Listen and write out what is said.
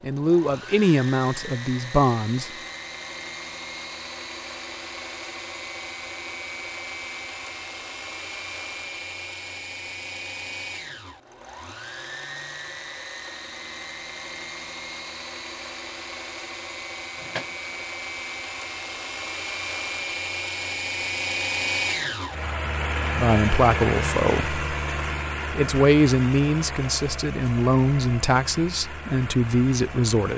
in lieu of any amount of these bonds. By an implacable foe. Its ways and means consisted in loans and taxes, and to these it resorted.